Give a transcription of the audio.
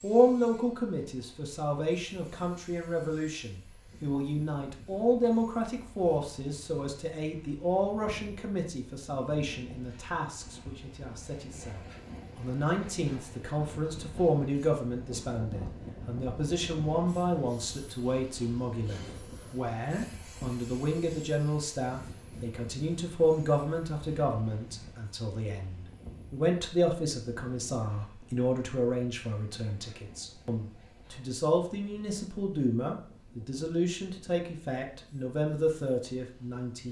Form local committees for salvation of country and revolution, who will unite all democratic forces so as to aid the All-Russian Committee for Salvation in the tasks which it has set itself. On the 19th, the conference to form a new government disbanded, and the opposition one by one slipped away to Mogilev, where, under the wing of the General Staff, they continued to form government after government until the end. We went to the office of the Commissar in order to arrange for our return tickets. To dissolve the Municipal Duma, the dissolution to take effect November the 30th, 19